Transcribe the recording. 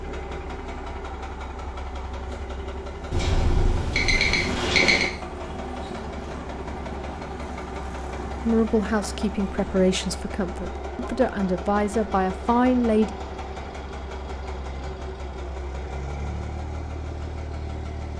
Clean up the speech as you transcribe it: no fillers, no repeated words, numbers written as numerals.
Admirable housekeeping preparations for comfort. Comforter and advisor by a fine lady.